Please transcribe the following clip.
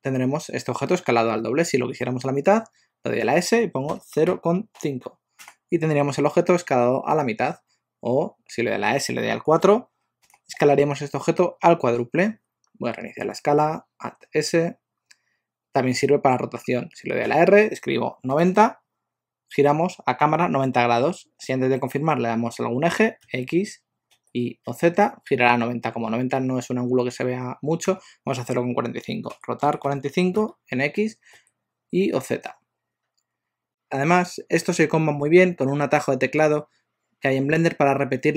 tendremos este objeto escalado al doble. Si lo quisiéramos a la mitad, le doy a la S y pongo 0,5. Y tendríamos el objeto escalado a la mitad. O si le doy a la S y le doy al 4, escalaríamos este objeto al cuádruple. Voy a reiniciar la escala, Alt S. También sirve para rotación. Si le doy a la R, escribo 90, giramos a cámara 90 grados. Si antes de confirmar le damos algún eje, X, Y o Z, girará 90. Como 90 no es un ángulo que se vea mucho, vamos a hacerlo con 45. Rotar 45 en X, Y o Z. Además, esto se comba muy bien con un atajo de teclado que hay en Blender para repetir